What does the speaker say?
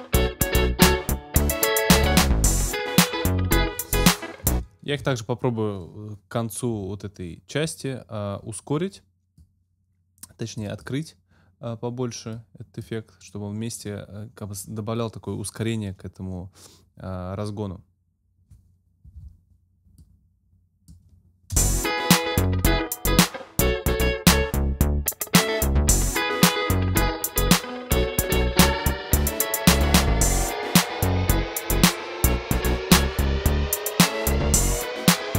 Я их также попробую к концу вот этой части ускорить, точнее открыть побольше этот эффект, чтобы он вместе как бы добавлял такое ускорение к этому разгону.